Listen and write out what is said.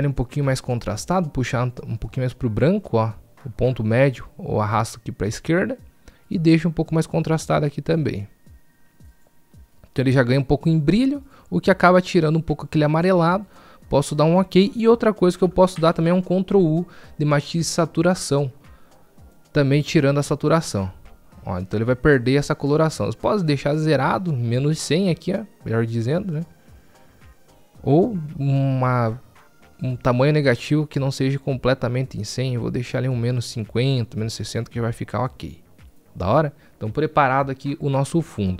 um pouquinho mais contrastado, puxar um pouquinho mais para o branco, ó, o ponto médio, ou arrasto aqui para a esquerda e deixo um pouco mais contrastado aqui também. Então ele já ganha um pouco em brilho, o que acaba tirando um pouco aquele amarelado. Posso dar um OK. E outra coisa que eu posso dar também é um Ctrl U de matiz e saturação, também tirando a saturação. Ó, então ele vai perder essa coloração. Você pode deixar zerado, menos 100 aqui, ó, melhor dizendo, né? Ou um tamanho negativo que não seja completamente em 100. Eu vou deixar ali um menos 50, menos 60, que vai ficar OK. Da hora? Então preparado aqui o nosso fundo.